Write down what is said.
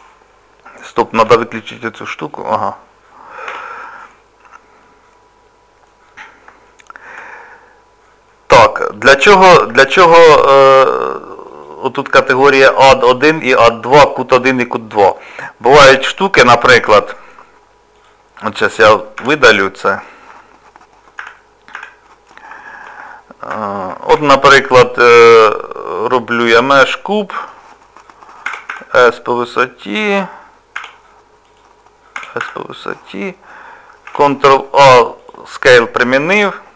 Стоп, надо выключить эту штуку. Ага. Так, для чого отут категорія АД1 і АД2, кут 1 і кут 2? Бувають штуки, наприклад, от зараз я видалю це. От, наприклад, роблю я меш куб, S по висоті, Ctrl-A, Scale примінив.